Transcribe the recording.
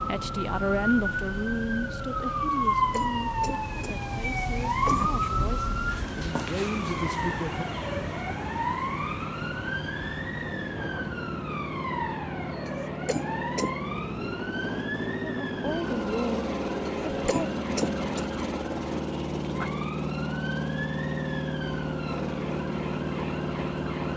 At the other end of the room stood a hideous group with haggard faces and harsh voices. "It is vain to dispute your What of all the world could help you?